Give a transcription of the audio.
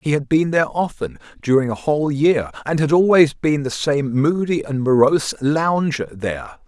He had been there often, during a whole year, and had always been the same moody and morose lounger there.